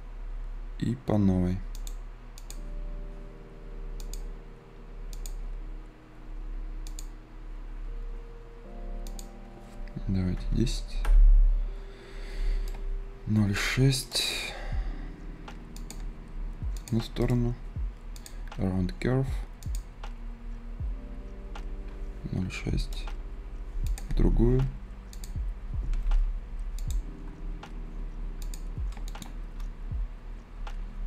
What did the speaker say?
И по новой. Давайте 10. 0,6. На сторону. Round curve. 0,6. Другую.